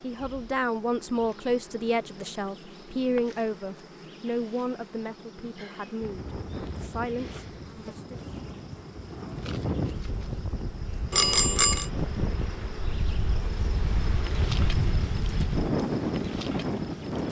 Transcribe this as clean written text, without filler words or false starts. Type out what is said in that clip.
He huddled down once more close to the edge of the shelf, peering over. No one of the metal people had moved. The silence was still.